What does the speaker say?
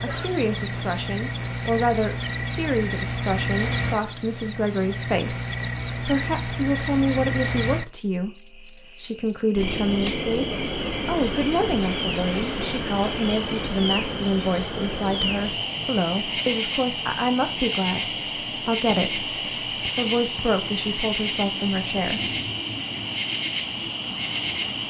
A curious expression, or rather series of expressions, crossed Mrs. Greggory's face. "Perhaps you will tell me what it would be worth to you," she concluded tremulously. "Oh, good morning, Uncle William," she called, in answer to the masculine voice that replied to her "hello." "Of course, I must be glad. I'll get it." Her voice broke as she pulled herself from her chair.